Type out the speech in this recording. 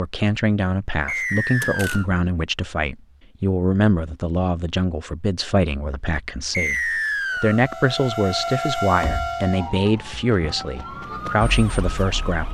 or cantering down a path, looking for open ground in which to fight. You will remember that the law of the jungle forbids fighting where the pack can see. Their neck bristles were as stiff as wire, and they bayed furiously, crouching for the first grapple.